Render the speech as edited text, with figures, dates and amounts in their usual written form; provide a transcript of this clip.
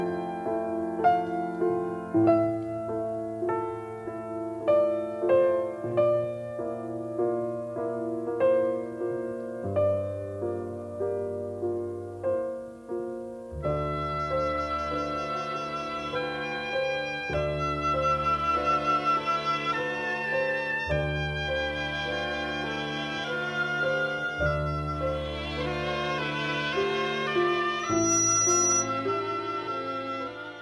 (no speech)